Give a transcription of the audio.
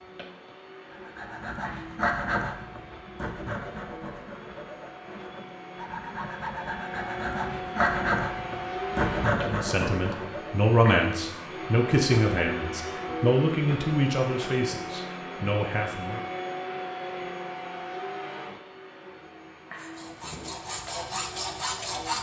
Sentiment, no romance, no kissing of hands, no looking into each other's faces, no half word.